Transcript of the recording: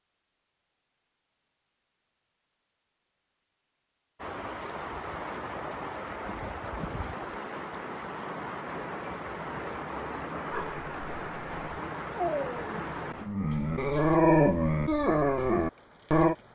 (no speech)